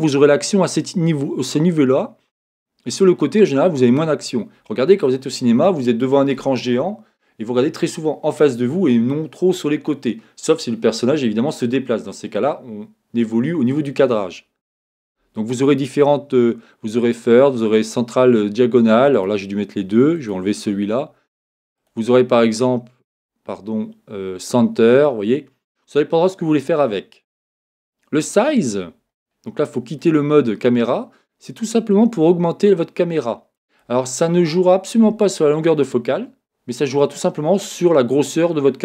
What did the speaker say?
vous aurez l'action à ce niveau-là. Et sur le côté, en général, vous avez moins d'action. Regardez, quand vous êtes au cinéma, vous êtes devant un écran géant, et vous regardez très souvent en face de vous et non trop sur les côtés. Sauf si le personnage, évidemment, se déplace. Dans ces cas-là, on évolue au niveau du cadrage. Donc vous aurez différentes... vous aurez third, vous aurez centrale diagonale. Alors là, j'ai dû mettre les deux. Je vais enlever celui-là. Vous aurez par exemple, center, vous voyez. Ça dépendra de ce que vous voulez faire avec. Le size, donc là, il faut quitter le mode caméra. C'est tout simplement pour augmenter votre caméra. Alors ça ne jouera absolument pas sur la longueur de focale, mais ça jouera tout simplement sur la grosseur de votre caméra.